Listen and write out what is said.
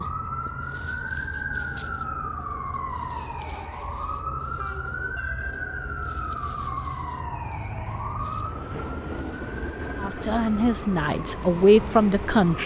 After and his nights away from the country.